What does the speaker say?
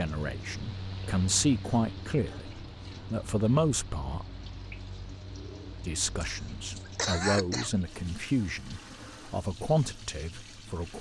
generation can see quite clearly that for the most part, discussions arose in the confusion of a quantitative for a